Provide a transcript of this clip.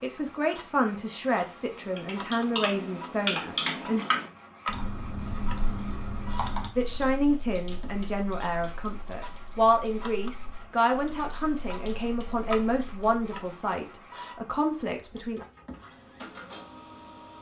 It was great fun to shred citron and tan the raisin stoner, and its shining tins and general air of comfort. While in Greece, Guy went out hunting and came upon a most wonderful sight, a conflict between